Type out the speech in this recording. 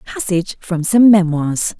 Passage from some memoirs.